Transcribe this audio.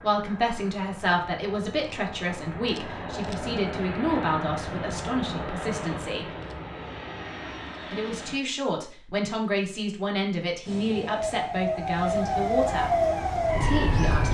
While confessing to herself that it was a bit treacherous and weak, she proceeded to ignore Baldos with astonishing persistency. But it was too short. When Tom Gray seized one end of it, he nearly upset both the girls into the water. "Tea?" he asked